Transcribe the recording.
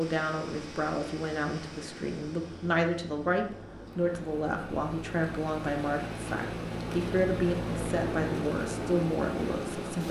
down over his brow as he went out into the street and looked neither to the right nor to the left while he tramped along by market side. He feared of being beset by the worst, still more below.